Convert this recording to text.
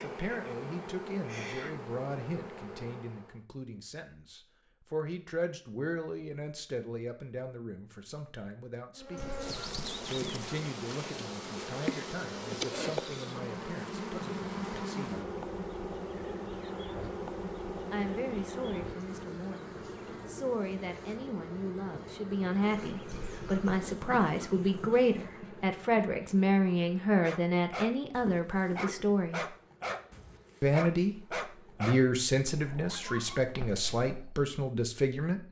Apparently he took in the very broad hint contained in the concluding sentence, for he trudged wearily and unsteadily up and down the room for some time without speaking, though he continued to look at me from time to time as if something in my appearance puzzled him to conceive. "I am very sorry for Mr. Morton, sorry that anyone you love should be unhappy, but my surprise would be greater at Frederick's marrying her than at any other part of the story." Vanity? Mere sensitiveness respecting a slight personal disfigurement?